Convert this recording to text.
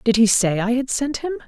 Did he say I had sent him?